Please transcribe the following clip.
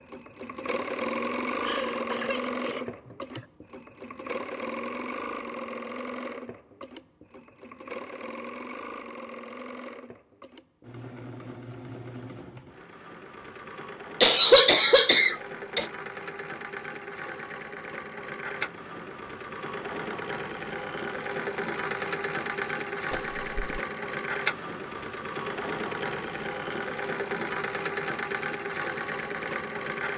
(no speech)